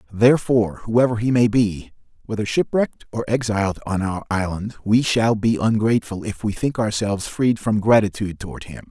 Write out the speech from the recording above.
Therefore, whoever he may be, whether shipwrecked or exiled on our island, we shall be ungrateful if we think ourselves freed from gratitude toward him.